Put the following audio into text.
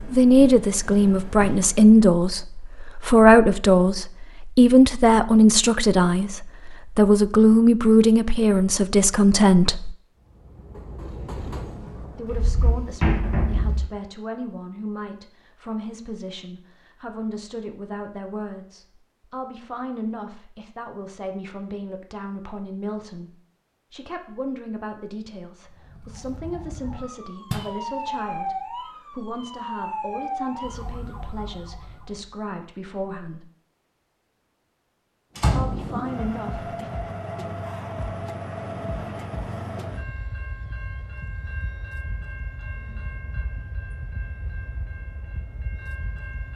They needed this gleam of brightness indoors, for out of doors, even to their uninstructed eyes, there was a gloomy, brooding appearance of discontent. They would have scorned to speak of what they had to bear to anyone who might, from his position, have understood it without their words. "I'll be fine enough if that will save me from being looked down upon in Milton." She kept wondering about the details, with something of the simplicity of a little child who wants to have all its anticipated pleasures described beforehand. "I'll be fine enough if..."